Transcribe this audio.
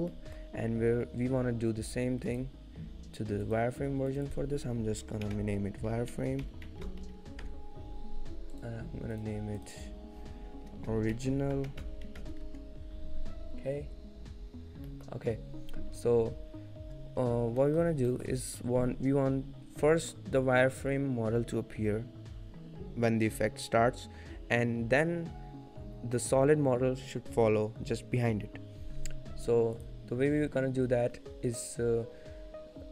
and we want to do the same thing to the wireframe version. For this, I'm just gonna name it wireframe, and I'm gonna name it original. Okay, so what we want to do is we want first the wireframe model to appear when the effect starts, and then the solid model should follow just behind it. So the way we're gonna do that is